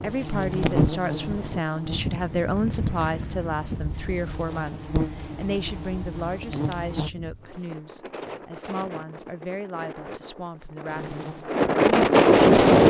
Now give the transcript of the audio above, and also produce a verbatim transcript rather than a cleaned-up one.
Every party that starts from the Sound should have their own supplies to last them three or four months, and they should bring the largest sized Chinook canoes, as small ones are very liable to swamp in the rapids.